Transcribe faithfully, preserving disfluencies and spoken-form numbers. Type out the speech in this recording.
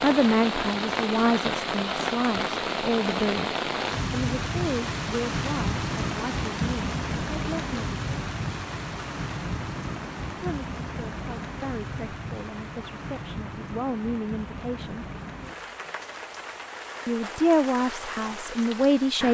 Now the magpie was the wisest and the slyest of all the birds, and if a cage were a fly as like as you, I'd let him be king. Poor Mister Stork felt very crestfallen at this reception of his well meaning invitation. "Your dear wife's house in the weedy shady